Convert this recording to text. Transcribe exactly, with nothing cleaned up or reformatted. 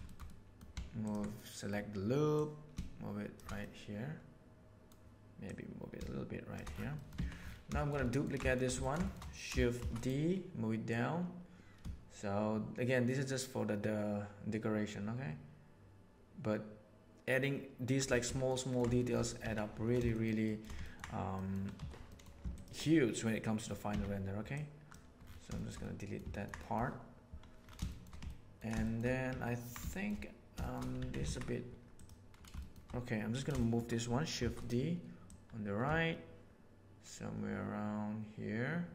Move, select the loop, move it right here. Maybe move it a little bit right here. Now I'm gonna duplicate this one, Shift D, move it down. So again, this is just for the, the decoration, okay? But adding these like small, small details add up really, really um, huge when it comes to the final render, okay? So I'm just gonna delete that part. And then I think um, this is a bit, okay, I'm just gonna move this one, Shift D on the right, somewhere around here.